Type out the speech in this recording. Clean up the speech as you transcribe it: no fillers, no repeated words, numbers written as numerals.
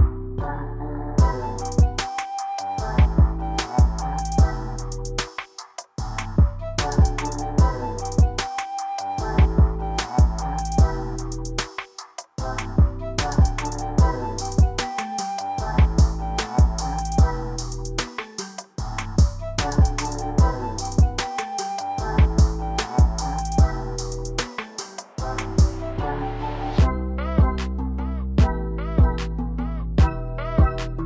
(no speech)